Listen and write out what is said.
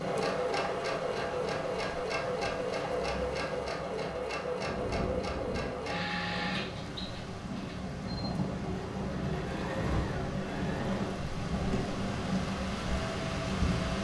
(no speech)